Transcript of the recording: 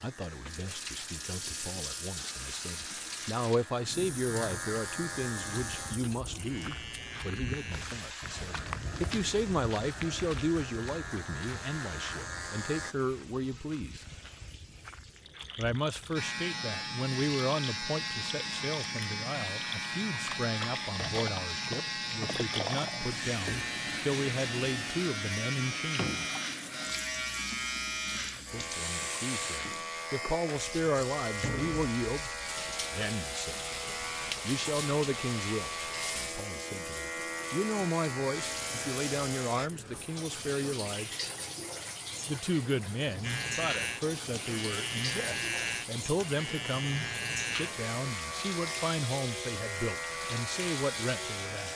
I thought it was best to speak out to Paul at once, and I said, "Now, if I save your life, there are two things which you must do." But he read my thoughts and said, "If you save my life, you shall do as you like with me and my ship, and take her where you please." But I must first state that, when we were on the point to set sail from the isle, a feud sprang up on board our ship, which we could not put down till we had laid 2 of the men in chains. He said, "If Paul will spare our lives, we will yield." Then he said, "You shall know the king's will." And Paul said to him, "You know my voice. If you lay down your arms, the king will spare your lives." The 2 good men thought at first that they were in jest, and told them to come sit down and see what fine homes they had built, and say what rent they would ask.